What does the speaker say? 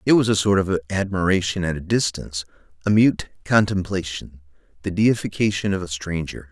It was a sort of admiration at a distance, a mute contemplation, the deification of a stranger.